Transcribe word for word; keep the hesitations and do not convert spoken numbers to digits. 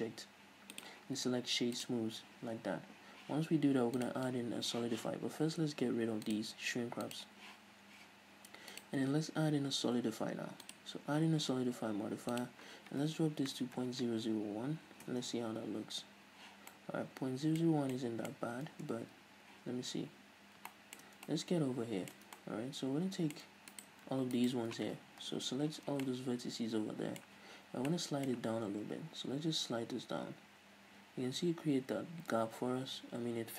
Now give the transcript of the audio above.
object and select shade smooth like that. Once we do that, we're going to add in a solidify, but first let's get rid of these shrink wraps. And then let's add in a solidify now. So add in a solidify modifier, and let's drop this to zero point zero zero one, and let's see how that looks. Alright, zero point zero zero one isn't that bad, but let me see. Let's get over here. Alright, so we're going to take all of these ones here. So select all of those vertices over there. I want to slide it down a little bit. So let's just slide this down. You can see it create that gap for us. I mean, it